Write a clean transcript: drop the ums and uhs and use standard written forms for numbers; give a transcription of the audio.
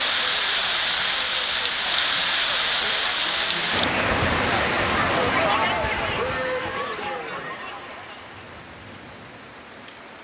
(no speech)